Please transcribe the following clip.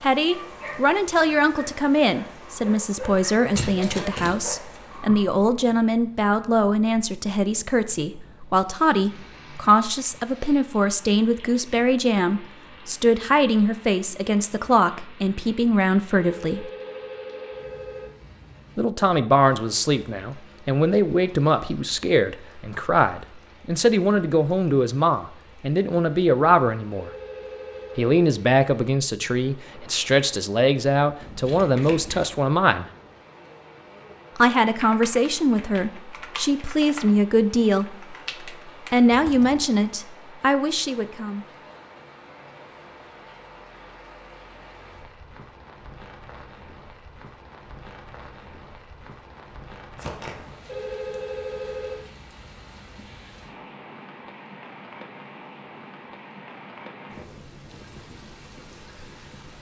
"Hetty, run and tell your uncle to come in," said Mrs. Poyser as they entered the house, and the old gentleman bowed low in answer to Hetty's curtsy, while Totty, conscious of a pinafore stained with gooseberry jam, stood hiding her face against the clock and peeping round furtively. Little Tommy Barnes was asleep now, and when they waked him up he was scared and cried, and said he wanted to go home to his ma, and didn't want to be a robber anymore. He leaned his back up against a tree and stretched his legs out till one of them most touched one of mine. "I had a conversation with her. She pleased me a good deal. And now you mention it, I wish she would come."